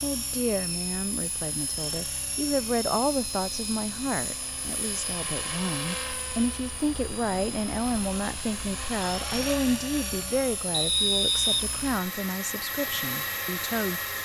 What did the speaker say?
"Oh dear, ma'am," replied Matilda, "you have read all the thoughts of my heart, at least all but one, and if you think it right, and Ellen will not think me proud, I will indeed be very glad if you will accept a crown for my subscription." In turn,